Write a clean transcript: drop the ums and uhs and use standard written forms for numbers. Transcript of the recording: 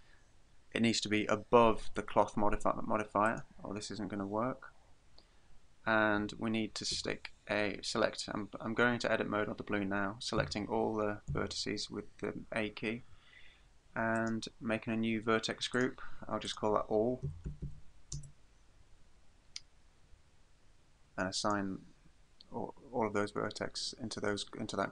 it needs to be above the cloth modifier, or this isn't going to work. And we need to stick a select. I'm going to edit mode on the blue now, selecting all the vertices with the A key, and making a new vertex group. I'll just call that all, and assign all of those vertex into that